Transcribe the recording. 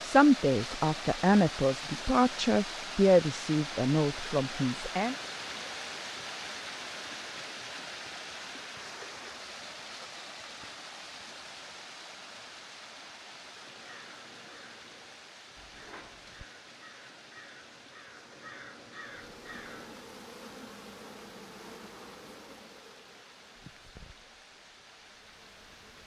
Some days after Anatole's departure, Pierre received a note from his aunt.